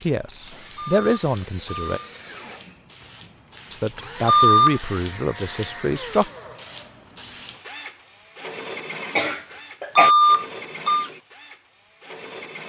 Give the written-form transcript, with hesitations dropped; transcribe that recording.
Yes, there is on consideration that after a reperusal of this history struck